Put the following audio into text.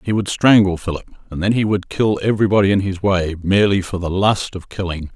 He would strangle Philip, and then he would kill everybody in his way merely for the lust of killing.